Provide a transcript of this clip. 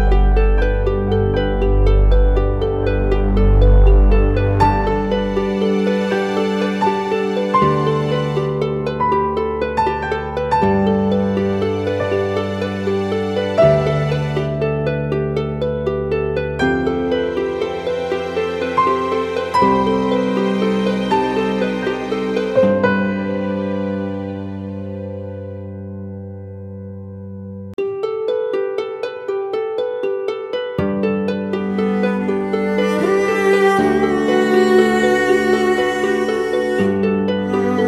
(no speech)